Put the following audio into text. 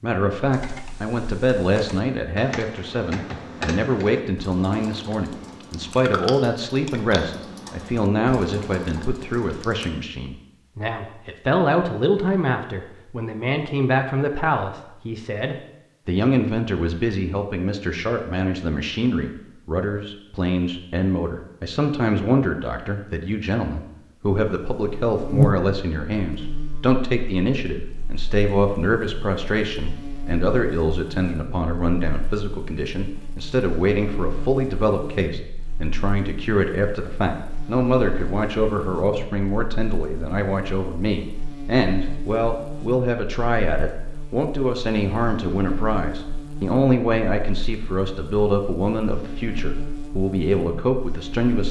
Matter of fact, I went to bed last night at 7:30 and never waked until 9 this morning. In spite of all that sleep and rest, I feel now as if I'd been put through a threshing machine. Now, it fell out a little time after, when the man came back from the palace. He said, the young inventor was busy helping Mr. Sharp manage the machinery, rudders, planes, and motor. I sometimes wonder, Doctor, that you gentlemen, who have the public health more or less in your hands, don't take the initiative and stave off nervous prostration and other ills attendant upon a rundown physical condition instead of waiting for a fully developed case and trying to cure it after the fact. No mother could watch over her offspring more tenderly than I watch over me. And, well, we'll have a try at it. Won't do us any harm to win a prize. The only way I can see for us to build up a woman of the future who will be able to cope with the strenuous